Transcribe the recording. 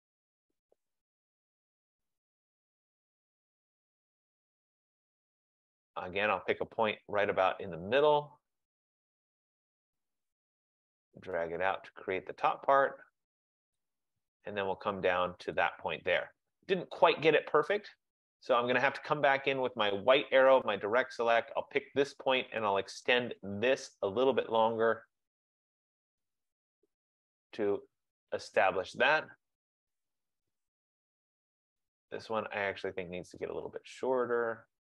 Again, I'll pick a point right about in the middle. Drag it out to create the top part. And then we'll come down to that point there. Didn't quite get it perfect. So I'm going to have to come back in with my white arrow, my direct select. I'll pick this point and I'll extend this a little bit longer to establish that. This one I actually think needs to get a little bit shorter.